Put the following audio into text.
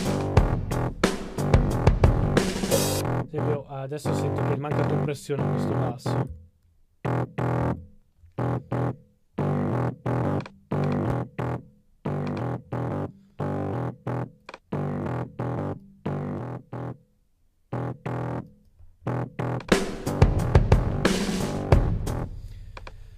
Adesso sento che manca compressione a questo basso.